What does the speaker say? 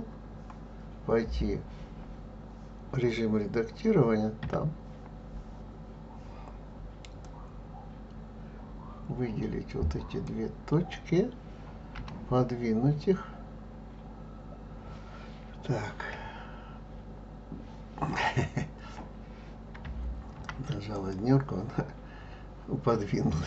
войти в режим редактирования, там выделить вот эти две точки, подвинуть их. Так. Нажал однерку, она подвинулась.